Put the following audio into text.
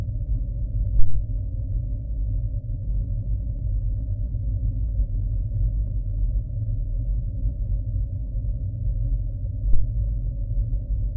(no speech)